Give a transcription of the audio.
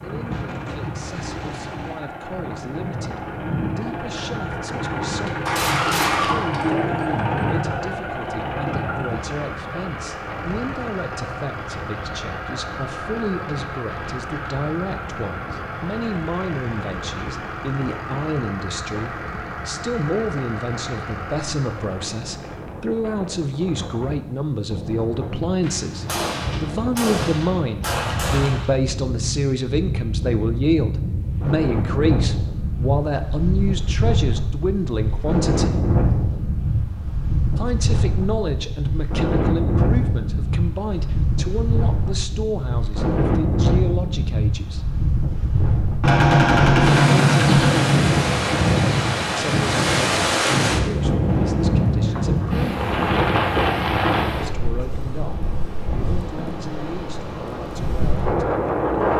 The accessible supply of coal is limited. Deeper shafts must be sunk. Greater difficulty and at greater expense. The indirect effects of these changes are fully as great as the direct ones. Many minor inventions in the iron industry, still more the invention of the Bessemer process, threw out of use great numbers of the old appliances. The value of the mine, being based on the series of incomes they will yield, may increase, while their unused treasures dwindle in quantity. Scientific knowledge and mechanical improvement have combined to unlock the storehouses of the geologic ages. Business conditions improved. Were opened up. The east allowed to wear out.